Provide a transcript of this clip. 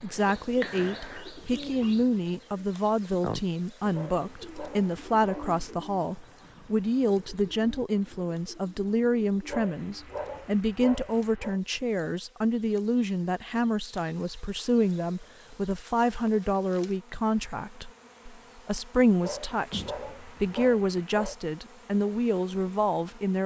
Exactly at 8 Hickey and Mooney, of the vaudeville team (unbooked), in the flat across the hall, would yield to the gentle influence of delirium tremens and begin to overturn chairs under the illusion that Hammerstein was pursuing them with a $500 a week contract. A spring was touched, the gear was adjusted, and the wheels revolved in their